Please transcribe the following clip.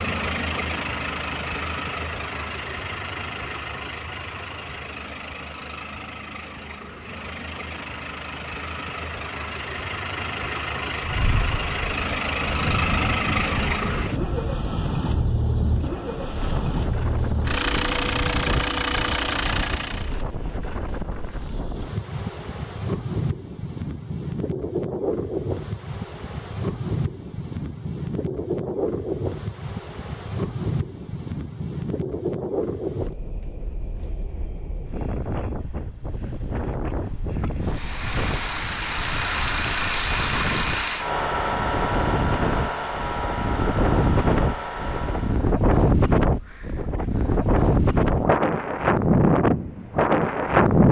(no speech)